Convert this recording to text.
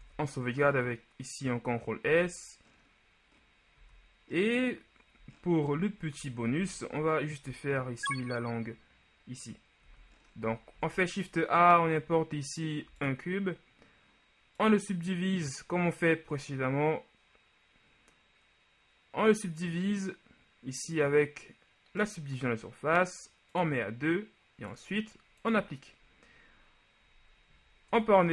On sauvegarde avec ici un CTRL S. Et pour le petit bonus, on va juste faire ici la langue. Ici. Donc, on fait Shift A, on importe ici un cube. On le subdivise comme on fait précédemment. On le subdivise ici avec la subdivision de surface. On met à 2 et ensuite on applique. On peut en